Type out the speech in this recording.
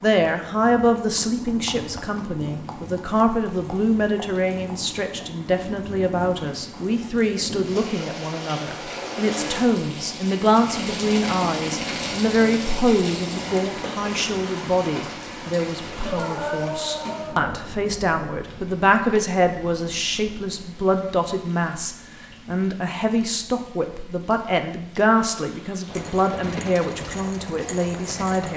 There, high above the sleeping ship's company, with the carpet of the blue Mediterranean stretched indefinitely about us, we three stood looking at one another. In its tones, in the glance of the green eyes, in the very pose of the gaunt, high-shouldered body, there was power force. Flat, face downward, but the back of his head was a shapeless, blood-dotted mass, and a heavy stockwhip, the butt end ghastly because of the blood and hair which clung to it, lay beside him.